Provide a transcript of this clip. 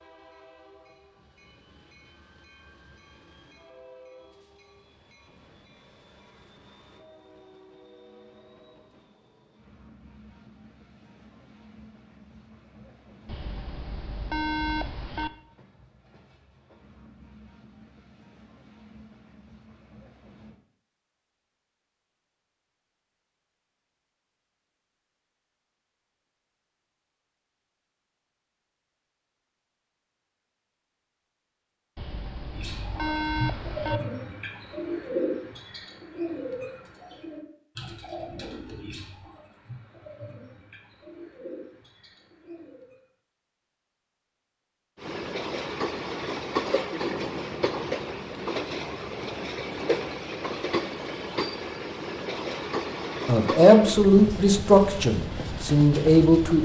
Absolute destruction seemed able to